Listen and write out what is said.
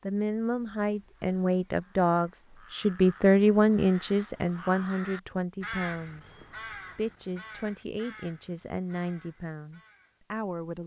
The minimum height and weight of dogs should be 31 inches and 120 pounds. Bitches 28 inches and 90 pounds. Hour would